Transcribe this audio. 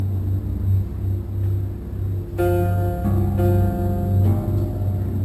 (no speech)